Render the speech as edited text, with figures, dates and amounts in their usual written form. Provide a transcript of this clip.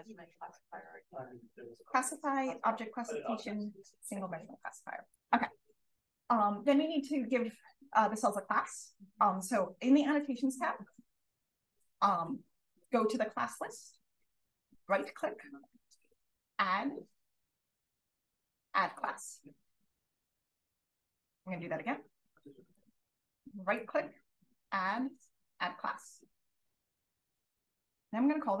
Classify object classification, single measurement classifier. Okay. Then we need to give the cells a class. So in the annotations tab, go to the class list, right click, add class. I'm gonna do that again. Right click, add class. Then I'm gonna call